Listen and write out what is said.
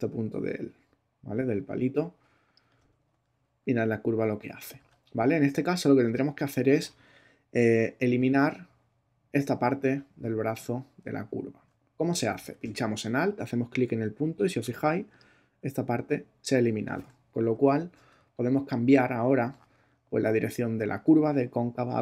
este punto ¿vale? Del palito. Mirad la curva lo que hace, ¿vale? En este caso lo que tendremos que hacer es eliminar esta parte del brazo de la curva. ¿Cómo se hace? Pinchamos en Alt, hacemos clic en el punto y si os fijáis, esta parte se ha eliminado. Con lo cual podemos cambiar ahora pues, la dirección de la curva de cóncava a